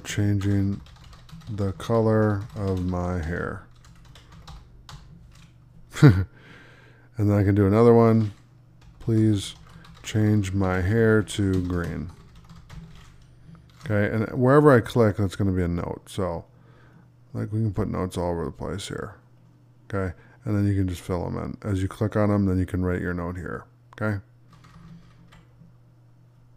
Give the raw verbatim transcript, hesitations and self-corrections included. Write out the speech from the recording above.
changing the color of my hair. And then I can do another one. Please change my hair to green. Okay, and wherever I click, that's going to be a note. So, like, we can put notes all over the place here. Okay, and then you can just fill them in. As you click on them, then you can write your note here. Okay.